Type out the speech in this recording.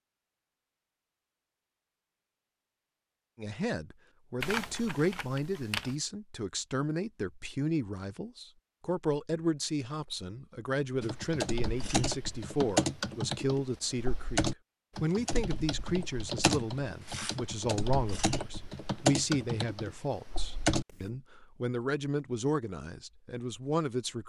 Ahead, were they too great-minded and decent to exterminate their puny rivals? Corporal Edward C. Hobson, a graduate of Trinity in 1864, was killed at Cedar Creek. When we think of these creatures as little men, which is all wrong of course, we see they have their faults. When the regiment was organized and was one of its recruits,